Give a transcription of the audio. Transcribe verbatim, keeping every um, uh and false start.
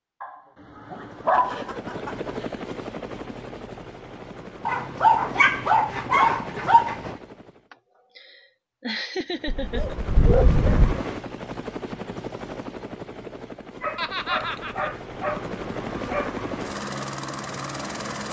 (no speech)